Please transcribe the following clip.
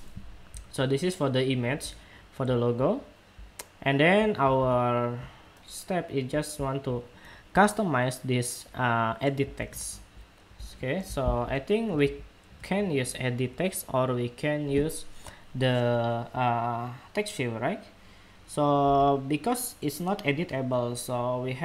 So this is for the image, for the logo. And then our step is just want to customize this edit text. Okay, so I think we can use edit text, or we can use the text view, right? So because it's not editable, so we have